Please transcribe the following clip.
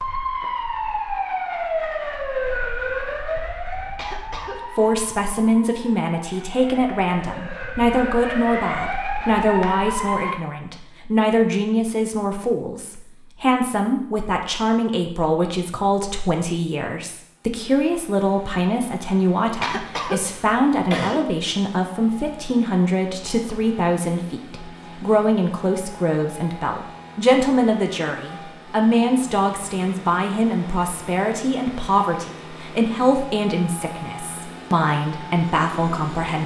4 specimens of humanity taken at random, neither good nor bad, neither wise nor ignorant, neither geniuses nor fools. Handsome, with that charming April which is called 20 years. The curious little Pinus attenuata is found at an elevation of from 1,500 to 3,000 feet, growing in close groves and belt. Gentlemen of the jury, a man's dog stands by him in prosperity and poverty, in health and in sickness, mind and baffle comprehension.